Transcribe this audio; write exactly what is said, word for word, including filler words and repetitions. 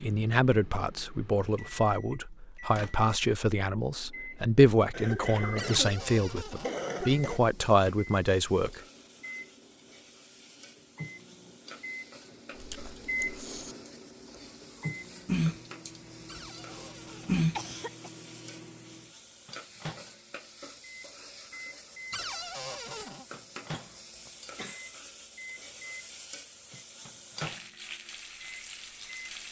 In the inhabited parts, we bought a little firewood, hired pasture for the animals, and bivouacked in the corner of the same field with them, being quite tired with my day's work.